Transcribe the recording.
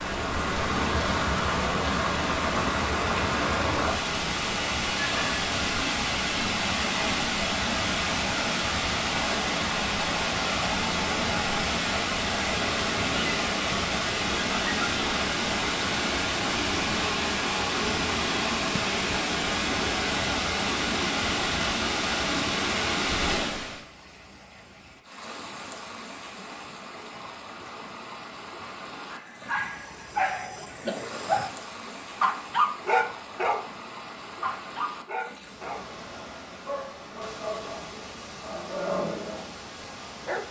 (no speech)